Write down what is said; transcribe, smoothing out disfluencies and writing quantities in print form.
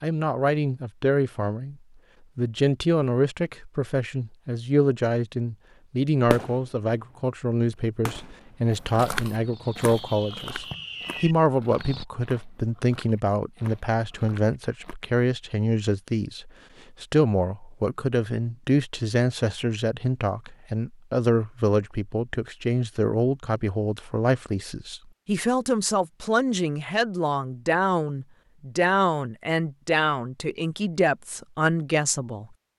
I am not writing of dairy farming, the genteel and aristocratic profession as eulogized in leading articles of agricultural newspapers and is taught in agricultural colleges. He marveled what people could have been thinking about in the past to invent such precarious tenures as these. Still more, what could have induced his ancestors at Hintock and other village people to exchange their old copyholds for life leases. He felt himself plunging headlong down, down, and down to inky depths unguessable.